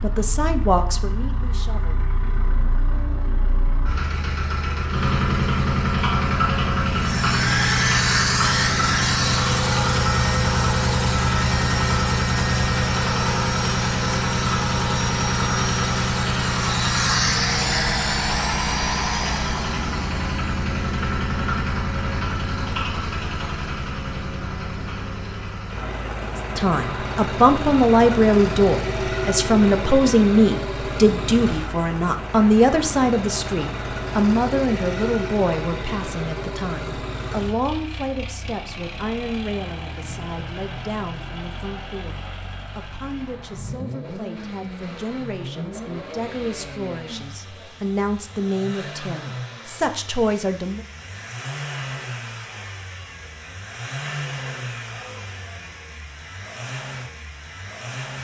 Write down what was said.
but the sidewalks were neatly shoveled. Time, a bump on the library door, as from an opposing knee, did duty for a knock. On the other side of the street, a mother and her little boy were passing at the time. A long flight of steps with iron railing at the side led down from the front door, upon which a silver plate had for generations in decorous flourishes announced the name of Terry. Such toys are